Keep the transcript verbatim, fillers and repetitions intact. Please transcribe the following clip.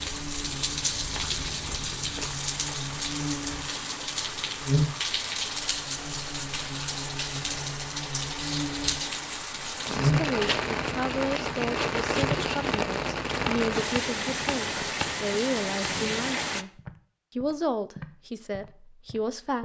Still, if travelers stop to see the chapels near the tip of the cave, they realize he might be. He was old, he said. He was fat.